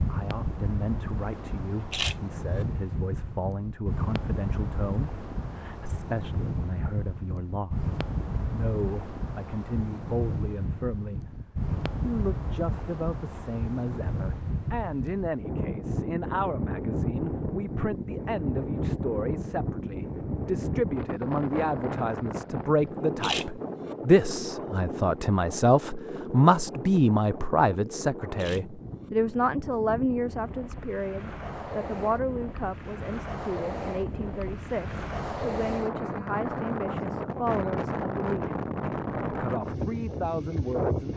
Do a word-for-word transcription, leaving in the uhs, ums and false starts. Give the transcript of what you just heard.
"I often meant to write to you," he said, his voice falling to a confidential tone, "especially when I heard of your loss." "No," I continued boldly and firmly, "you look just about the same as ever. And in any case, in our magazine we print the end of each story separately, distributed among the advertisements to break the type. This, I thought to myself, must be my private secretary." But it was not until eleven years after this period that the Waterloo Cup was instituted in eighteen thirty-six, to win which is the highest ambition of followers of the Legion. Cut off three thousand words and